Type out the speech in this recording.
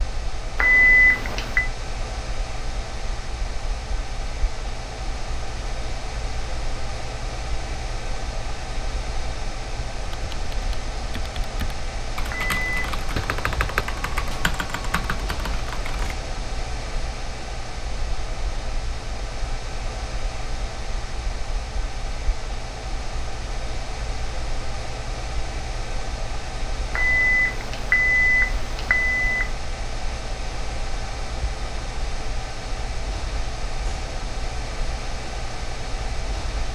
(no speech)